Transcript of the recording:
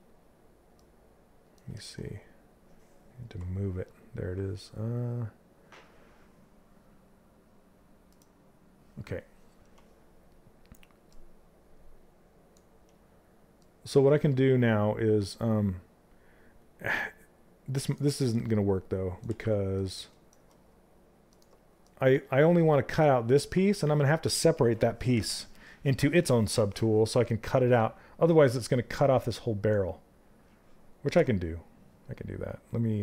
Let me see. I need to move it. There it is. Okay. So what I can do now is this isn't going to work though, because I only want to cut out this piece, and I'm going to have to separate that piece into its own subtool so I can cut it out. Otherwise it's going to cut off this whole barrel, which I can do. I can do that. Let me